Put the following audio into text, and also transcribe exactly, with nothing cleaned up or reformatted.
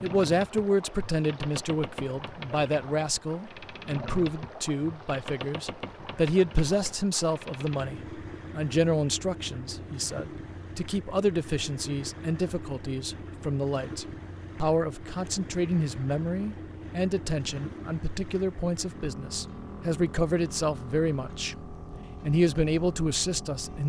It was afterwards pretended to Mister Wickfield by that rascal, and proved too, by figures, that he had possessed himself of the money, on general instructions, he said, to keep other deficiencies and difficulties from the light, power of concentrating his memory and attention on particular points of business has recovered itself very much, and he has been able to assist us in